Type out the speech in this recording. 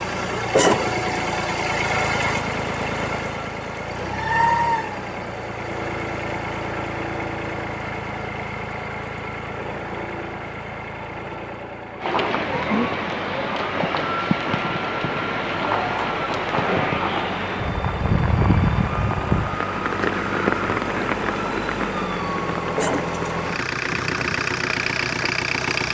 (no speech)